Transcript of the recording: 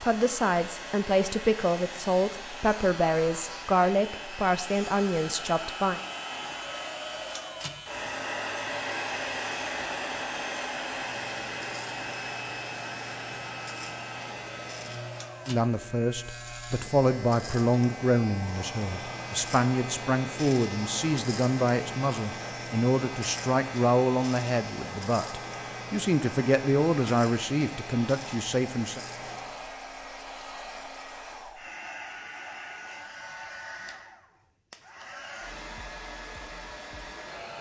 Cut the sides and place to pickle with salt, pepper berries, garlic, parsley and onions chopped fine. Than the first, but followed by prolonged groaning was heard. The Spaniard sprang forward and seized the gun by its muzzle in order to strike Raoul on the head with the butt. "You seem to forget the orders I received to conduct you safe and sound."